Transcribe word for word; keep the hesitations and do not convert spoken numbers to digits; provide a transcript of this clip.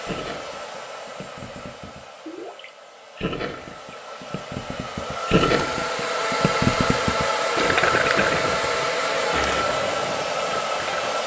(no speech)